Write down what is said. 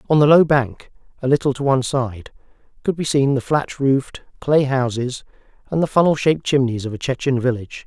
On the low bank, a little to one side, could be seen the flat-roofed clay houses and the funnel-shaped chimneys of a Chechen village.